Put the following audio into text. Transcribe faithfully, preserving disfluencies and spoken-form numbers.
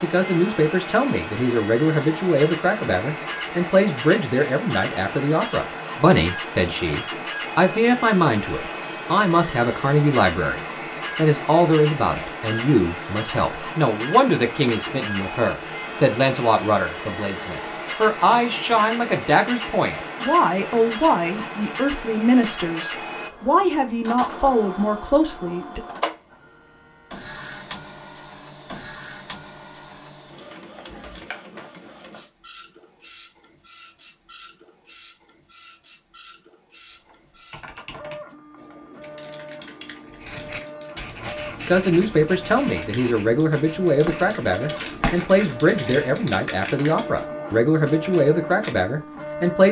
because the newspapers tell me that he's a regular habitué of the Cracker Barrel and plays bridge there every night after the opera. Bunny, said she, I've made up my mind to it. I must have a Carnegie library. That is all there is about it, and you must help. No wonder the king is smitten with her, said Lancelot Rutter, the bladesmith. Her eyes shine like a dagger's point. Why, O wise, ye earthly ministers, why have ye not followed more closely th- Because the newspapers tell me that he's a regular habitué of the Cracker Barrel and plays bridge there every night after the opera. Regular habitué of the Cracker Barrel and plays